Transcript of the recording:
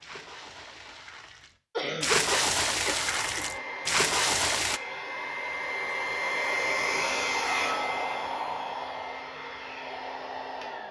(no speech)